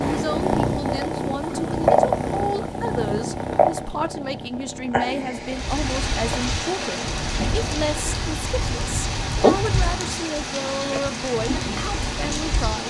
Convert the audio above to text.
His own people didn't want to belittle all others. His part in making history may have been almost as important, if less conspicuous. I would rather see a girl or a boy without family ties